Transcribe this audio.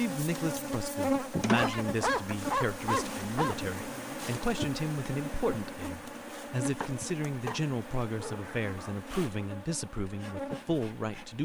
Nicholas brusquely, imagining this to be characteristic of the military, and questioned him with an important air, as if considering the general progress of affairs and approving and disapproving with the full right to do